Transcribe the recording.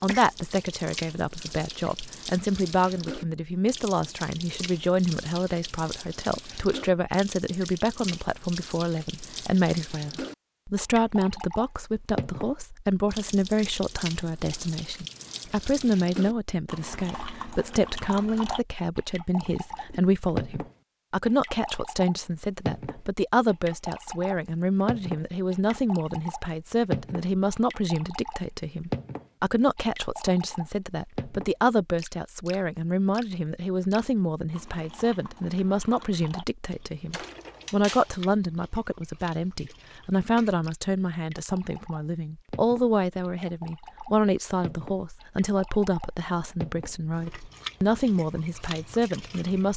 On that, the secretary gave it up as a bad job, and simply bargained with him that if he missed the last train, he should rejoin him at Halliday's private hotel, to which Drebber answered that he would be back on the platform before 11, and made his way over. Lestrade mounted the box, whipped up the horse, and brought us in a very short time to our destination. Our prisoner made no attempt at escape, but stepped calmly into the cab which had been his, and we followed him. I could not catch what Stangerson said to that, but the other burst out swearing and reminded him that he was nothing more than his paid servant, and that he must not presume to dictate to him. I could not catch what Stangerson said to that, but the other burst out swearing and reminded him that he was nothing more than his paid servant, and that he must not presume to dictate to him. When I got to London, my pocket was about empty, and I found that I must turn my hand to something for my living. All the way they were ahead of me, one on each side of the horse, until I pulled up at the house in the Brixton Road. Nothing more than his paid servant, and that he must